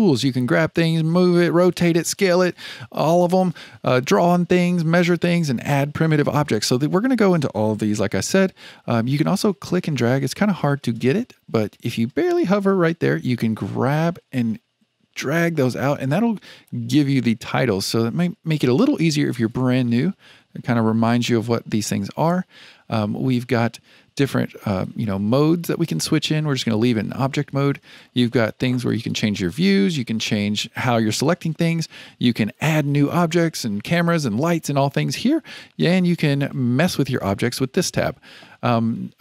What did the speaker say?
tools. You can grab things, move it, rotate it, scale it, all of them, draw on things, measure things, and add primitive objects. So we're going to go into all of these. Like I said, you can also click and drag. It's kind of hard to get it, but if you barely hover right there, you can grab and drag those out, and that'll give you the titles. So that might make it a little easier if you're brand new. It kind of reminds you of what these things are. We've got different modes that we can switch in. We're just going to leave it in object mode. You've got things where you can change your views. You can change how you're selecting things. You can add new objects and cameras and lights and all things here. Yeah, and you can mess with your objects with this tab.